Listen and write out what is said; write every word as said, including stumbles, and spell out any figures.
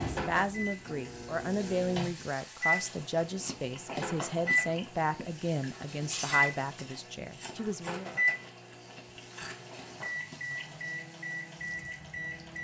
A spasm of grief or unavailing regret crossed the judge's face as his head sank back again against the high back of his chair. He was one of